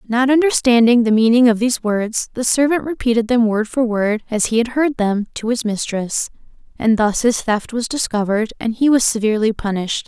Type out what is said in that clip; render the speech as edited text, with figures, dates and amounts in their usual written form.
Not understanding the meaning of these words, the servant repeated them word for word as he had heard them to his mistress, and thus his theft was discovered, and he was severely punished.